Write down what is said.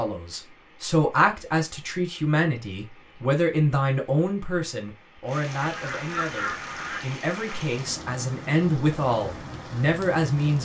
follows. So act as to treat humanity, whether in thine own person or in that of any other, in every case as an end withal, never as means